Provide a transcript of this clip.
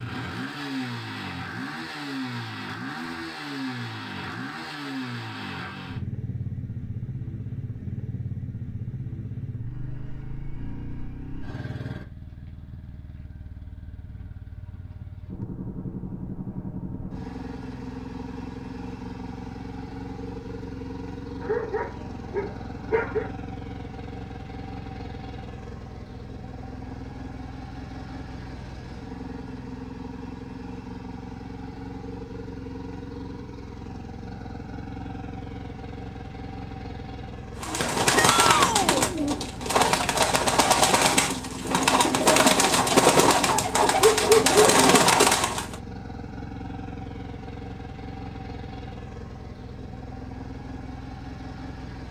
(no speech)